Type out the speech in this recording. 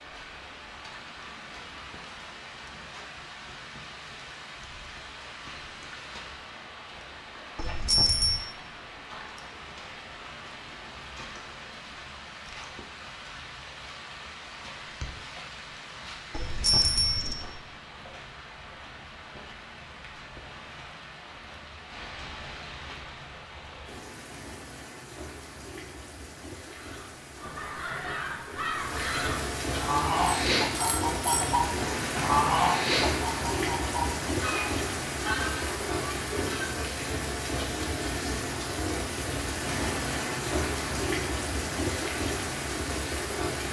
(no speech)